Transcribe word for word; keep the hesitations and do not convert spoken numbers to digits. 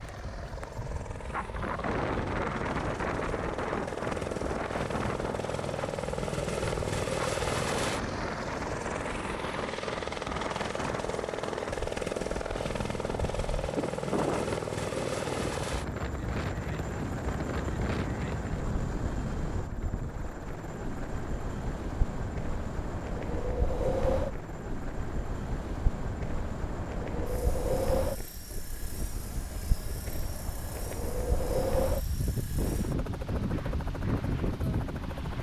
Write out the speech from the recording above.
(no speech)